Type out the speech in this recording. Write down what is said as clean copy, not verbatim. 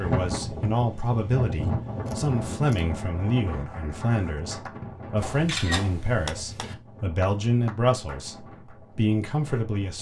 was, in all probability, some Fleming from Lille in Flanders, a Frenchman in Paris, a Belgian at Brussels, being comfortably